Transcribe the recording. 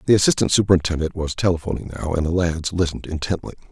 The assistant superintendent was telephoning now, and the lads listened intently.